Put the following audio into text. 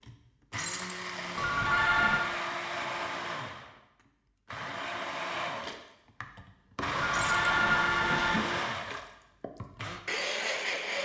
(no speech)